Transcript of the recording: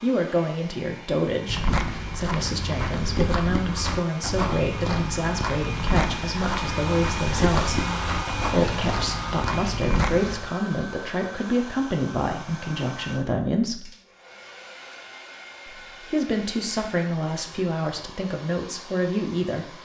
"You are going into your dotage," said Mrs. Jenkins, with an amount of scorn so great that it exasperated Ketch as much as the words themselves. Old Ketch thought mustard the greatest condiment that tripe could be accompanied by, in conjunction with onions. "He has been too suffering the last few hours to think of notes, or of you either.